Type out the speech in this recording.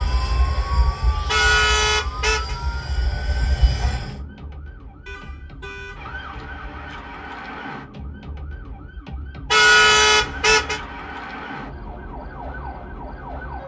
(no speech)